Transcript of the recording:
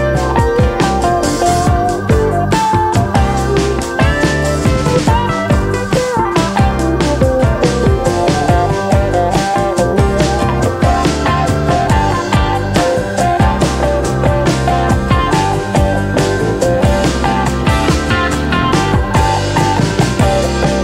(no speech)